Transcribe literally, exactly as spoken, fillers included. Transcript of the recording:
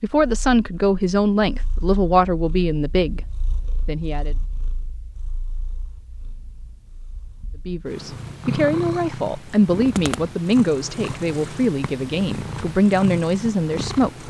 Before the sun could go his own length, the little water will be in the big. Then he added, the beavers. You carry no rifle, and believe me, what the Mingos take they will freely give again. Will bring down their noises and their smoke